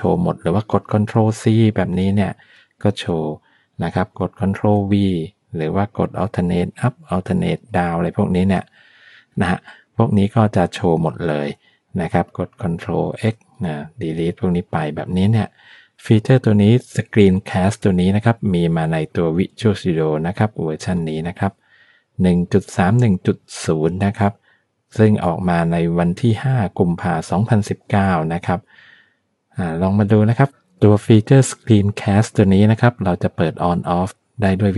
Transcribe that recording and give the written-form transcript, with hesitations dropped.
โชว์หมดหรือว่ากด Ctrl C แบบนี้เนี่ยก็โชว์นะครับกด Ctrl V หรือว่ากด Alternate Up Alternate Down อะไรพวกนี้เนี่ยนะฮะพวกนี้ก็จะโชว์หมดเลยนะครับกด Ctrl X Delete พวกนี้ไปแบบนี้เนี่ยฟีเจอร์ตัวนี้ Screencast ตัวนี้นะครับมีมาในตัว Visual Studio นะครับเวอร์ชันนี้นะครับ 1.3.1.0 นะครับซึ่งออกมาในวันที่5กุมภาพันธ์2019นะครับลองมาดูนะครับตัวฟีเจอร์ Screencast ตัวนี้นะครับเราจะเปิด On Off ได้ด้วย